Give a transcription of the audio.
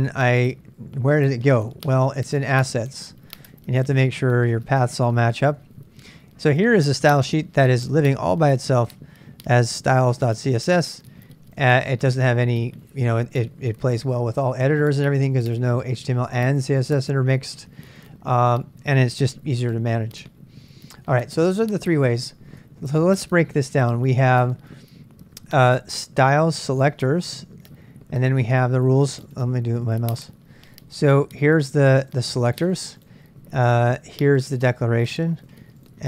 Where did it go? Well, it's in assets. And you have to make sure your paths all match up. So here is a style sheet that is living all by itself as styles.css. It doesn't have any, you know, it plays well with all editors and everything because there's no HTML and CSS intermixed. And it's just easier to manage. All right, so those are the 3 ways. So let's break this down. We have styles selectors, and then we have the rules. Let me do it with my mouse. So here's the selectors. Here's the declaration.